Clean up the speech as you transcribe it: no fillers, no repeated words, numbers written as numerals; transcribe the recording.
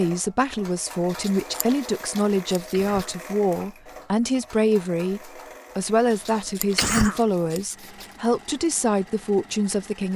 A battle was fought in which Eliduk's knowledge of the art of war and his bravery, as well as that of his 10 followers, helped to decide the fortunes of the king